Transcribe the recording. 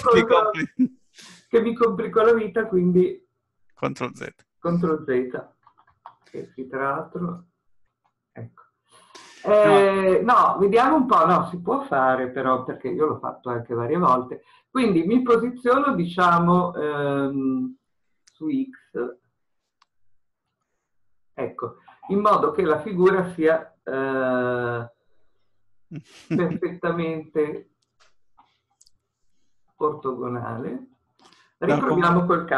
che mi complicò la vita, quindi CTRL Z. CTRL Z. Che tra l'altro, ecco. No, vediamo un po', no, si può fare però, perché io l'ho fatto anche varie volte, quindi mi posiziono, diciamo, su X, ecco, in modo che la figura sia perfettamente ortogonale. Riproviamo col